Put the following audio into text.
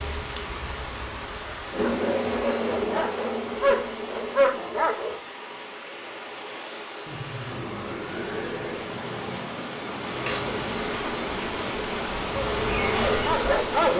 (no speech)